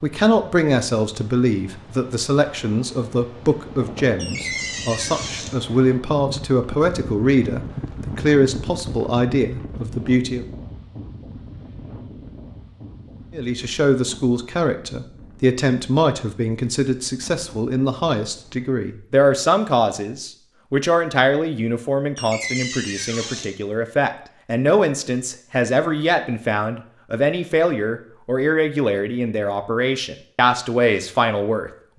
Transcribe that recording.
We cannot bring ourselves to believe that the selections of the Book of Gems are such as will impart to a poetical reader the clearest possible idea of the beauty of merely to show the school's character. The attempt might have been considered successful in the highest degree. There are some causes which are entirely uniform and constant in producing a particular effect, and no instance has ever yet been found of any failure or irregularity in their operation. Castaways' final worth.